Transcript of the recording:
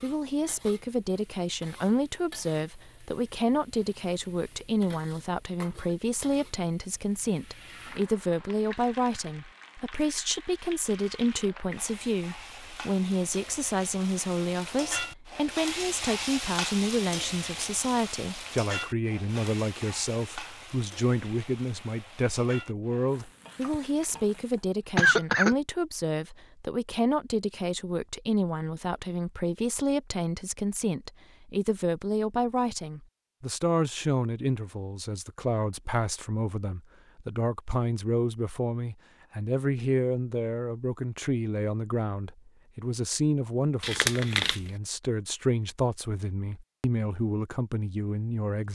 We will here speak of a dedication only to observe that we cannot dedicate a work to anyone without having previously obtained his consent, either verbally or by writing. A priest should be considered in 2 points of view: when he is exercising his holy office, and when he is taking part in the relations of society. Shall I create another like yourself, whose joint wickedness might desolate the world? We will here speak of a dedication only to observe that we cannot dedicate a work to anyone without having previously obtained his consent, either verbally or by writing. The stars shone at intervals as the clouds passed from over them. The dark pines rose before me, and every here and there a broken tree lay on the ground. It was a scene of wonderful solemnity, and stirred strange thoughts within me. Female who will accompany you in your exile.